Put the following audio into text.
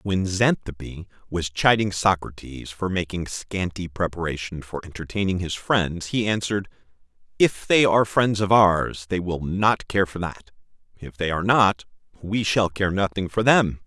when Xanthippe was chiding Socrates for making scanty preparation for entertaining his friends, he answered, "If they are friends of ours, they will not care for that. If they are not, we shall care nothing for them.